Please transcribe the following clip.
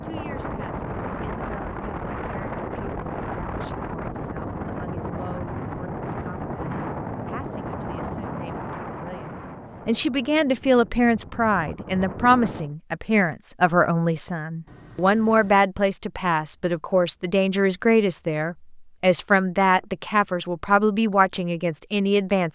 2 years passed before Isabella knew what character Peter was establishing for himself among his low and worthless comrades, passing under the assumed name of Peter Williams, and she began to feel a parent's pride in the promising appearance of her only son. One more bad place to pass, but of course the danger is greatest there, as from that the Kaffirs will probably be watching against any advance